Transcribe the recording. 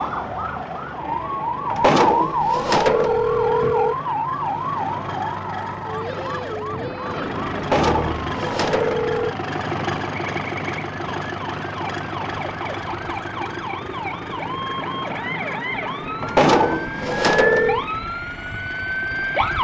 (no speech)